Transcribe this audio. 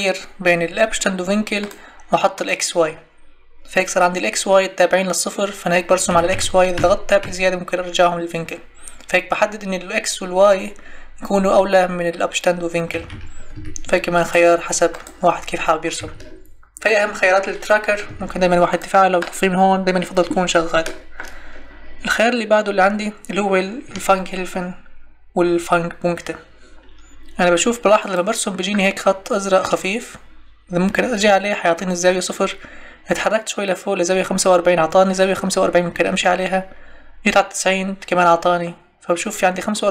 بين الابش تندوفينكل وحط الاكس واي، فهيك صار عندي الاكس واي التابعين للصفر، فانا هيك برسم على الاكس واي، اذا ضغطت تاب زياده ممكن ارجعهم للفينكل، فهيك بحدد ان الاكس والواي يكونوا اولى من الابش تندوفينكل، فهيك كمان خيار حسب واحد كيف حابب يرسم. فهي اهم خيارات التراكر، ممكن دايما الواحد يتفاعل لو تطفيه من هون دايما يفضل تكون شغال. الخيار اللي بعده اللي عندي اللي هو الفانك هيلفن والفانك بونكتن. انا بلاحظ لما برسم بيجيني هيك خط ازرق خفيف، اذا ممكن اجي عليه حيعطيني الزاوية 0. اتحركت شوي لفوق لزاوية 45 عطاني زاوية 45 ممكن امشي عليها، جيت على 90 كمان عطاني، فبشوف في عندي 45